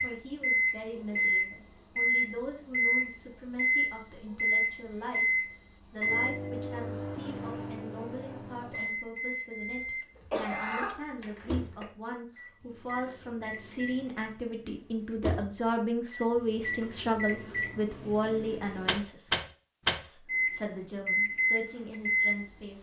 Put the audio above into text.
for he was very miserable. Only those who know the supremacy of the intellectual life, the life which has a seed of ennobling thought and purpose within it, can understand the grief of one who falls from that serene activity into the absorbing, soul-wasting struggle with worldly annoyances, said the German, searching in his friend's face